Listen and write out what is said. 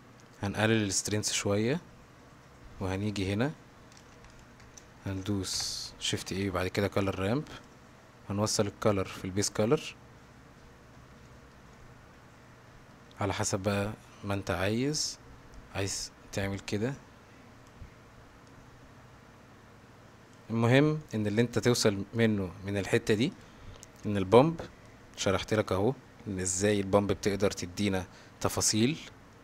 هنقلل السترينث شوية وهنيجي هنا هندوس شيفت ايه وبعد كده كولر رامب، هنوصل الكولر في البيس كولر على حسب بقى ما انت عايز تعمل كده. المهم ان اللي انت توصل منه من الحتة دي ان البامب شرحت لك اهو ان ازاي البامب بتقدر تدينا تفاصيل